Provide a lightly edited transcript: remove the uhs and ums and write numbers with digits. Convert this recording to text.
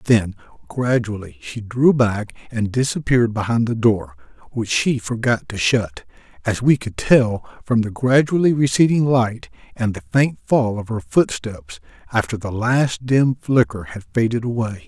Then, gradually, she drew back and disappeared behind the door, which she forgot to shut, as we could tell from the gradually receding light and the faint fall of her footsteps after the last dim flicker had faded away.